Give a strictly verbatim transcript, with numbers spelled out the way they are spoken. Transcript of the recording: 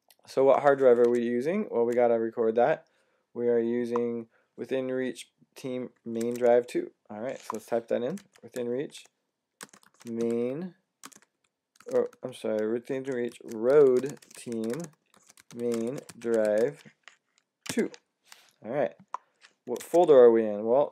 So what hard drive are we using? Well, we got to record that. We are using Within Reach Team Main Drive two. Alright, so let's type that in. Within Reach Main, or I'm sorry, Within Reach Road Team Main Drive two. Alright, what folder are we in? Well,